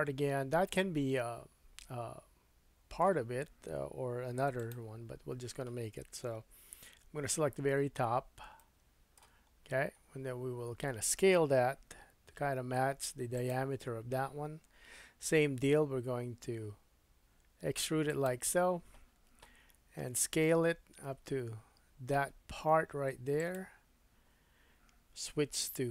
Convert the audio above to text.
again, that can be part of it or another one, but we're just going to make it. So I'm going to select the very top, okay, and then we will kind of scale that to kind of match the diameter of that one. Same deal, we're going to extrude it like so and scale it up to that part right there. Switch to